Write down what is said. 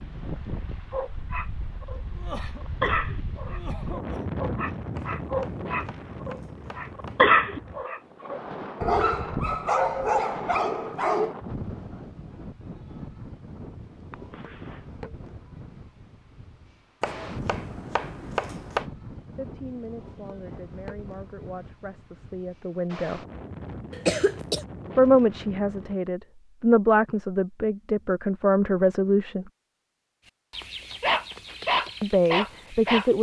Longer did Mary Margaret watch restlessly at the window. For a moment she hesitated. Then the blackness of the Big Dipper confirmed her resolution. Bay, because it was